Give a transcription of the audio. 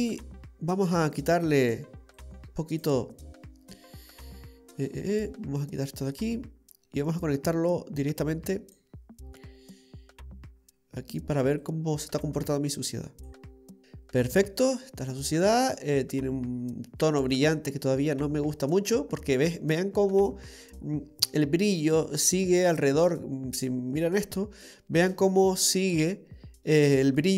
Y vamos a quitarle un poquito. Vamos a quitar esto de aquí. Y vamos a conectarlo directamente aquí para ver cómo se está comportando mi suciedad. Perfecto, esta es la suciedad. Tiene un tono brillante que todavía no me gusta mucho. Porque vean cómo el brillo sigue alrededor. Si miran esto, vean cómo sigue el brillo